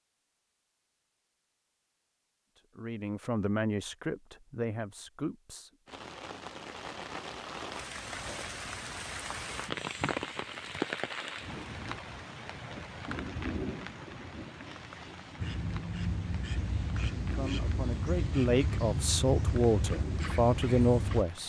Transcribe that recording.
Reading from the manuscript, they have scoops. Come upon a great lake of salt water far to the northwest.